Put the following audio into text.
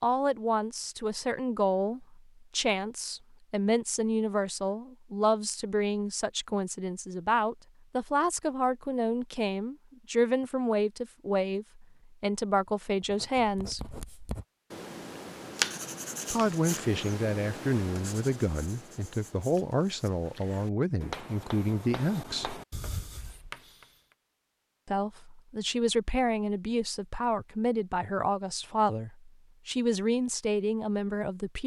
all at once to a certain goal, chance, immense and universal, loves to bring such coincidences about, the flask of Hardquanonne came, driven from wave to wave, into Barkilphedro's hands. Todd went fishing that afternoon with a gun and took the whole arsenal along with him, including the axe. That she was repairing an abuse of power committed by her august father. She was reinstating a member of the